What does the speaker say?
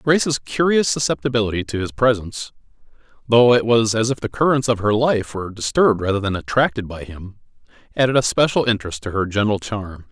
Grace's curious susceptibility to his presence, though it was as if the currents of her life were disturbed rather than attracted by him, added a special interest to her gentle charm.